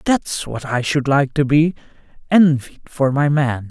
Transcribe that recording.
That's what I should like to be, envied for my man.